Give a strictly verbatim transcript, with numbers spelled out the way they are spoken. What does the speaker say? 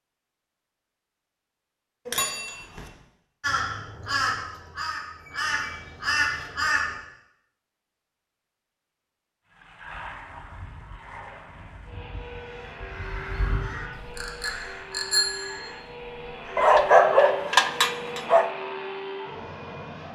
(no speech)